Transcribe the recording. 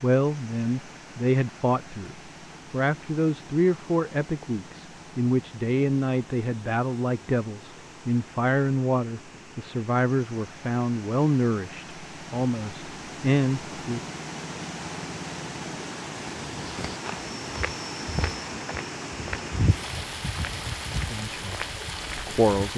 Well, then, they had fought through. For after those 3 or 4 epic weeks, in which day and night they had battled like devils, in fire and water, the survivors were found well nourished, almost, and with quarrels